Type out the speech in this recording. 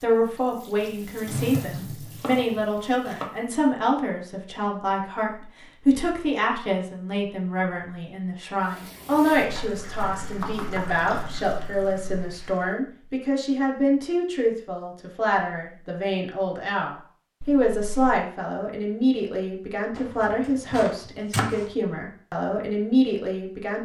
There were folk waiting to receive them, many little children, and some elders of childlike heart, who took the ashes and laid them reverently in the shrine. All night she was tossed and beaten about, shelterless in the storm, because she had been too truthful to flatter the vain old owl. He was a sly fellow, and immediately began to flatter his host into good humor.